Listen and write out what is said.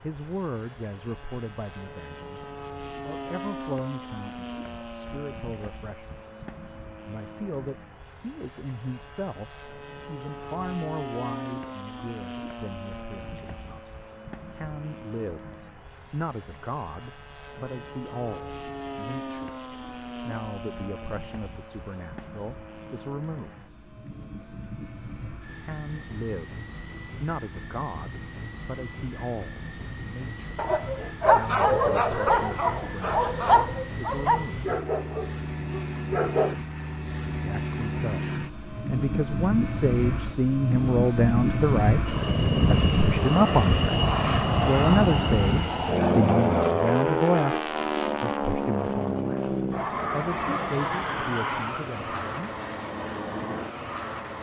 His words, as reported by the evangelists, are ever-flowing fountains of spiritual refreshments, and I feel that he was in himself even far more wise and good than he appears to be. Han lives, not as a god, but as the All, Nature, now that the oppression of the supernatural is removed. Han lives, not as a god, but as the All, Nature, now that the oppression of the supernatural is removed. Exactly so. And because one sage, seeing him roll down to the right, has pushed him up on the right, will another sage, seeing him roll down to the left, have pushed him up on the left. Are the two sages to be akin to that pattern?